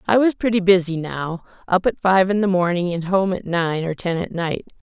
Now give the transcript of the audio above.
I was pretty busy now, up at 5 in the morning and home at 9 or 10 at night.